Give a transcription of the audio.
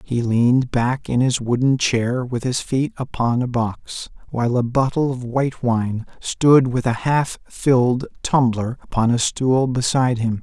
He leaned back in his wooden chair with his feet upon a box, while a bottle of white wine stood with a half-filled tumbler upon a stool beside him.